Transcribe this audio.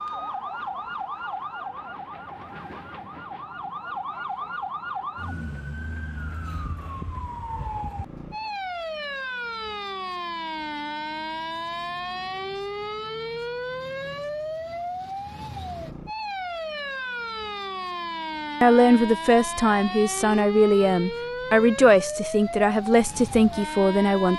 I learned for the first time whose son I really am. I rejoice to think that I have less to thank you for than I once